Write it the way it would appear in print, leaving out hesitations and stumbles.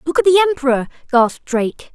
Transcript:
Look at the Emperor, gasped Drake.